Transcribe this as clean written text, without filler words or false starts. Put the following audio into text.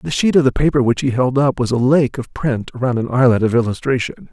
The sheet of the paper which he held up was a lake of print around an islet of illustration.